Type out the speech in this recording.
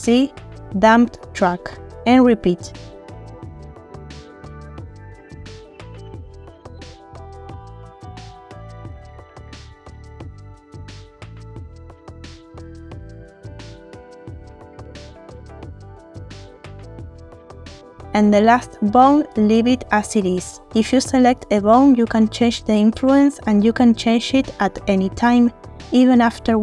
C. Dump truck, and repeat. And the last bone, leave it as it is. If you select a bone, you can change the influence and you can change it at any time, even after